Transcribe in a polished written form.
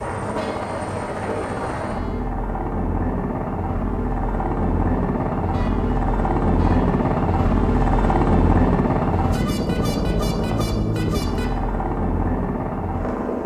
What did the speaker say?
(no speech)